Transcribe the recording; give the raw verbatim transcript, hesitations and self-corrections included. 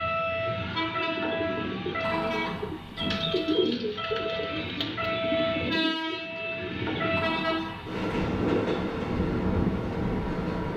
(no speech)